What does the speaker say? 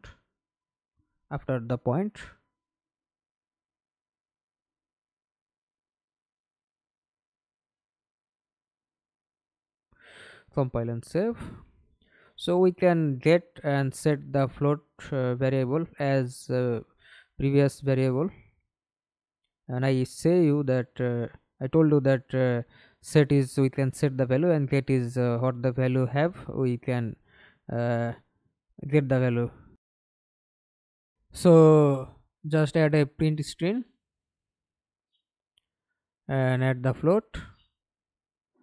after the point. Compile and save. So we can get and set the float variable as previous variable, and I say you that I told you that set is we can set the value and get is what the value have, we can get the value. So just add a print string and add the float.